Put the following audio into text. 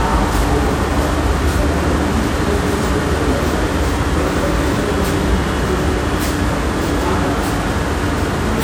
(no speech)